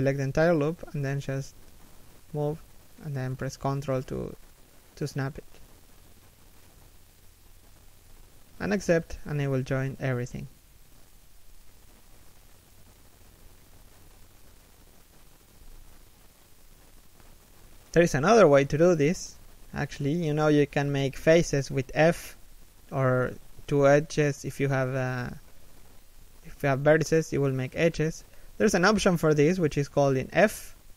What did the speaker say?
select the entire loop and then just move and then press Ctrl to snap it. And accept, and it will join everything. There is another way to do this. Actually, you can make faces with F or 2 edges. If you have vertices, you will make edges. There's an option for this which is called in F,